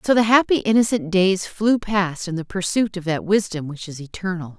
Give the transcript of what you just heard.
So the happy, innocent days flew past in the pursuit of that wisdom which is eternal.